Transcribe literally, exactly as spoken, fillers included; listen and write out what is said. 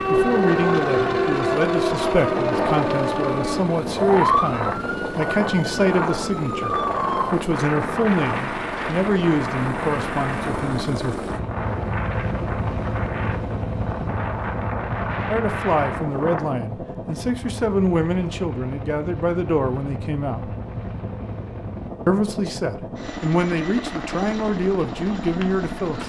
Before reading the letter, he was led to suspect that its contents were of a somewhat serious kind by catching sight of the signature, which was in her full name, never used in correspondence with him since her fired a fly from the Red Lion, and six or seven women and children had gathered by the door when they came out. Nervously set, and when they reached the trying ordeal of Jude giving her to Philip,